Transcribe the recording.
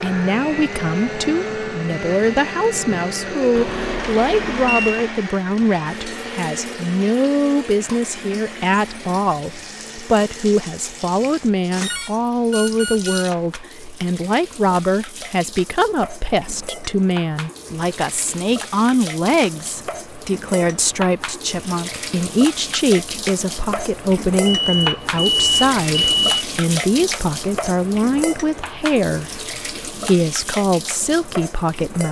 And now we come to Nibbler the house mouse, who, like Robert the brown rat, has no business here at all, but who has followed man all over the world, and like Robert, has become a pest to man. Like a snake on legs, declared Striped Chipmunk. In each cheek is a pocket opening from the outside, and these pockets are lined with hair. He is called Silky Pocket Mouse.